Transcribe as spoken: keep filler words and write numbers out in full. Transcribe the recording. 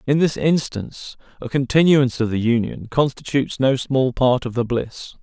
In this instance, a continuance of the union constitutes no small part of the bliss.